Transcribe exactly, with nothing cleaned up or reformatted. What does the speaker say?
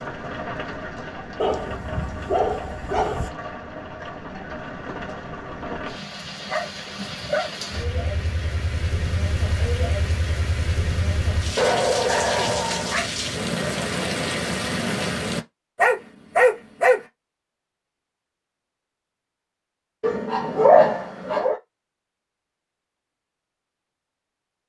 (no speech)